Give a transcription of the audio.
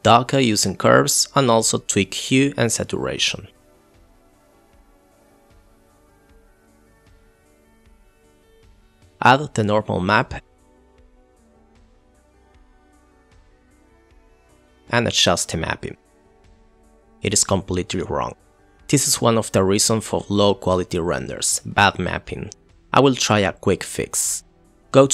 darker using curves, and also tweak hue and saturation. Add the normal map and adjust the mapping. It is completely wrong. This is one of the reasons for low quality renders, bad mapping. I will try a quick fix.